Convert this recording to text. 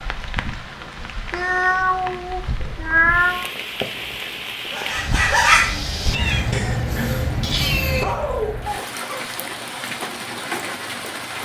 (no speech)